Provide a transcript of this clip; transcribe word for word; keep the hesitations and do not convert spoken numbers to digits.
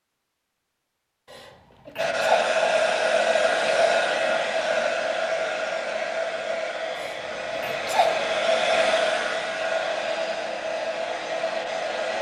(no speech)